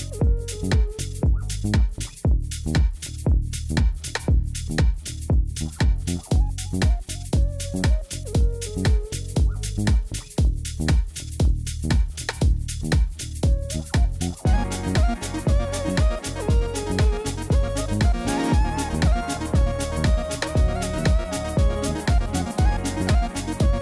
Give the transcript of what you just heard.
(no speech)